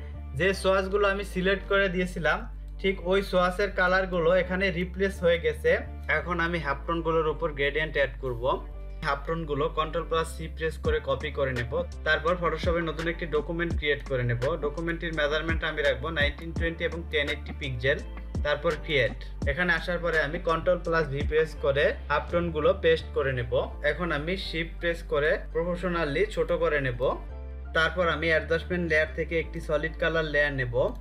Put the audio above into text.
যে সোয়াসগুলো আমি সিলেক্ট করে দিয়েছিলাম ঠিক ওই সোয়াসের কালারগুলো এখানে রিপ্লেস হয়ে গেছে। এখন আমি হ্যাপটনগুলোর উপর গ্রেডিয়েন্ট অ্যাড করব। হ্যাপটনগুলো Ctrl+C প্রেস করে কপি করে নেব। তারপর ফটোশপে নতুন একটি ডকুমেন্ট ক্রিয়েট করে নেব। ডকুমেন্টের মেজারমেন্ট আমি রাখবো 1920 এবং 1080 পিক্সেল। তারপর ক্রিয়েট। এখানে আসার পরে আমি Ctrl+V প্রেস করে হ্যাপটনগুলো পেস্ট করে নেব। এখন আমি শিফট প্রেস করে প্রপোর্শনালি ছোট করে নেব। তারপর আমি অ্যাডজাস্টমেন্ট লেয়ার থেকে একটি সলিড কালার লেয়ার নেব।